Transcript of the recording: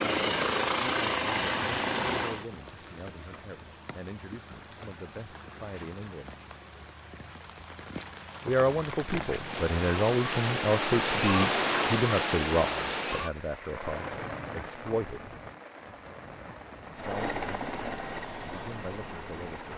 out in her carriage and introduced me to some of the best society in England. We are a wonderful people, but it has always been our fate to be, we do not say robbed, but had it after a time, exploited.